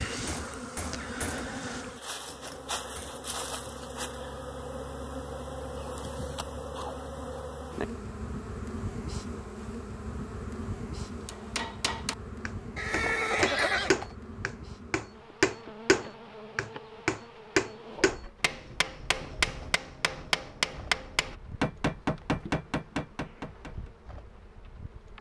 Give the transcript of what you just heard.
(no speech)